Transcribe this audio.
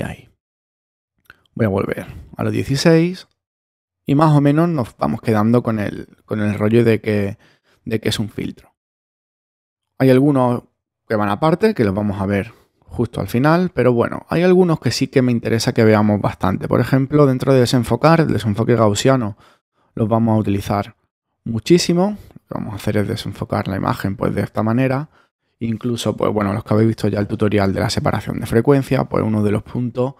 ahí. Voy a volver a los 16 y más o menos nos vamos quedando con el rollo de que es un filtro. Hay algunos que van aparte, que los vamos a ver justo al final, pero bueno, hay algunos que sí que me interesa que veamos bastante. Por ejemplo, dentro de desenfocar, el desenfoque gaussiano los vamos a utilizar muchísimo. Lo que vamos a hacer es desenfocar la imagen pues de esta manera. Incluso, pues bueno, los que habéis visto ya el tutorial de la separación de frecuencia, pues uno de los puntos